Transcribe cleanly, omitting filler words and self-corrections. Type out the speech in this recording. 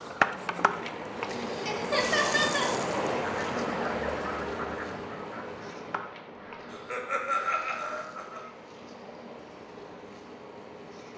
(no speech)